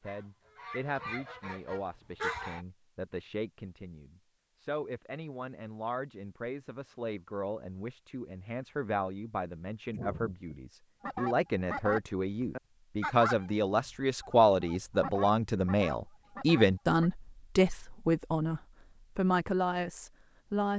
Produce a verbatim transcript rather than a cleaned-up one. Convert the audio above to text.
Ted, it hath reached me, O auspicious king, that the sheikh continued, "So if any one enlarge in praise of a slave girl, and wish to enhance her value by the mention of her beauties, he likeneth her to a youth, because of the illustrious qualities that belong to the male, even done death with honour. For my Callias lieth